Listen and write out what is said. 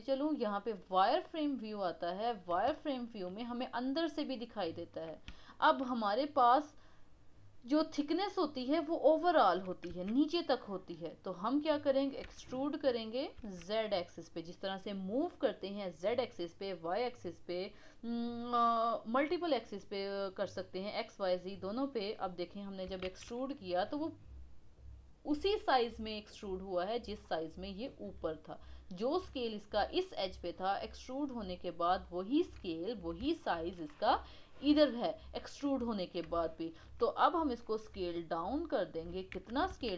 चलूँ यहाँ पे वायर फ्रेम व्यू आता है। वायर फ्रेम व्यू में हमें अंदर से भी दिखाई देता है। अब हमारे पास जो थिकनेस होती है वो ओवरऑल होती है, नीचे तक होती है। तो हम क्या करेंगे, एक्सट्रूड करेंगे z एक्सिस पे। जिस तरह से मूव करते हैं z एक्सिस पे, y एक्सिस पे, मल्टीपल एक्सिस पे कर सकते हैं, x y z दोनों पे। अब देखें हमने जब एक्सट्रूड किया तो वो उसी साइज में एक्सट्रूड हुआ है जिस साइज में ये ऊपर था। जो स्केल इसका इस एज पे था, एक्सट्रूड होने के बाद वही स्केल, वही साइज इसका इधर है एक्सट्रूड होने के बाद भी। तो अब हम इसको स्केल डाउन कर देंगे। कितना स्केल